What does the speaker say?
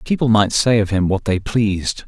People might say of him what they pleased.